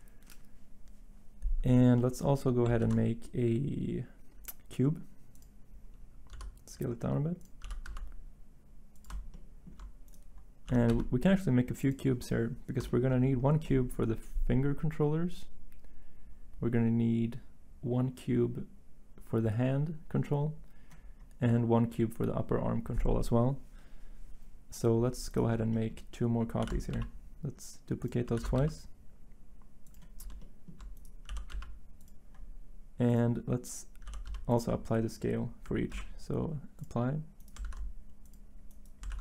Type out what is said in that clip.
And let's also go ahead and make a cube. Scale it down a bit. And we can actually make a few cubes here because we're going to need one cube for the finger controllers. We're going to need one cube for the hand control and one cube for the upper arm control as well. So let's go ahead and make 2 more copies here. Let's duplicate those twice. And let's also apply the scale for each. So apply.